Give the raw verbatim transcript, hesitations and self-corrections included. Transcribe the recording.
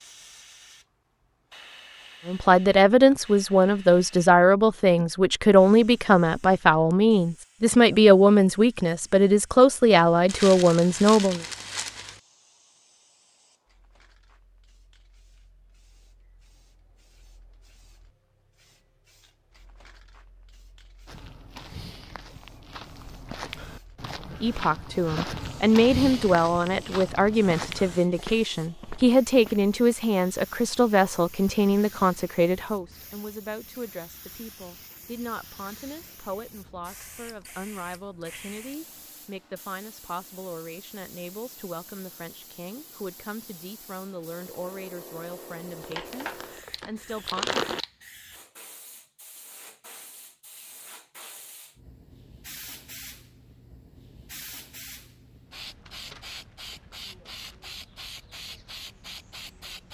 implied that evidence was one of those desirable things which could only be come at by foul means. This might be a woman's weakness, but it is closely allied to a woman's nobleness. Epoch to him, and made him dwell on it with argumentative vindication. He had taken into his hands a crystal vessel containing the consecrated host, and was about to address the people. Did not Pontanus, poet and philosopher of unrivaled Latinity, make the finest possible oration at Naples to welcome the French king, who had come to dethrone the learned orator's royal friend and patron? And still Pontanus.